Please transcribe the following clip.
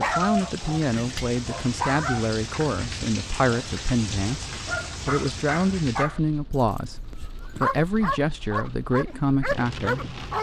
clown at the piano played the constabulary chorus in The Pirates of Penzance, but it was drowned in the deafening applause. For every gesture of the great comic actor,